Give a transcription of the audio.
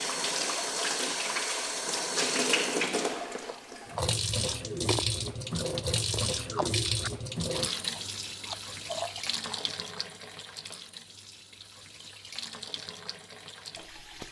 (no speech)